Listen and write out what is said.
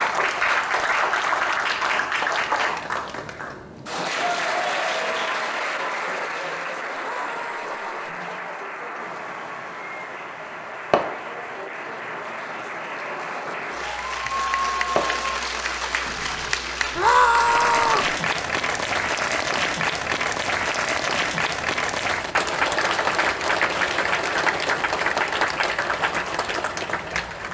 (no speech)